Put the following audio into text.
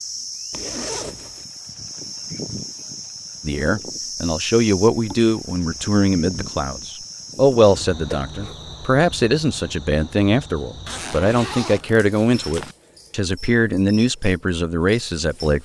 the air, and I'll show you what we do when we're touring amid the clouds." "Oh well," said the doctor, "perhaps it isn't such a bad thing after all, but I don't think I care to go into it. It has appeared in the newspapers of the races at Blake